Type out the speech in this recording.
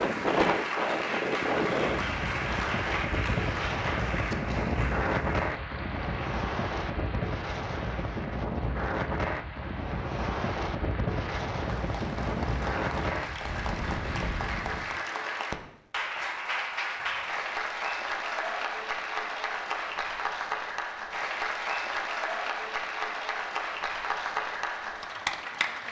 (no speech)